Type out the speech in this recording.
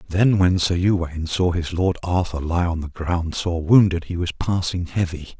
Then when Sir Uwaine saw his lord Arthur lie on the ground sore wounded, he was passing heavy,